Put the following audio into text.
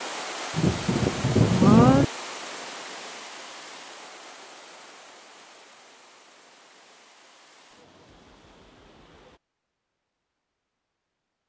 Oh,